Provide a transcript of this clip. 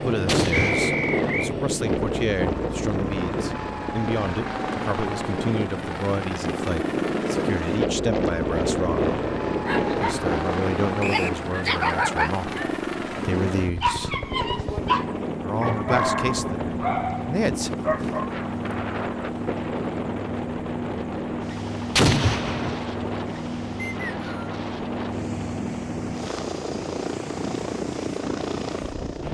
Foot of the stairs was a rustling portiere with strung beads, and beyond it, the carpet was continued of the varieties of flight, secured at each step by a brass rod. This time, I really don't know what those were or rats were not. They were these. They're all in the glass case then. And they had some.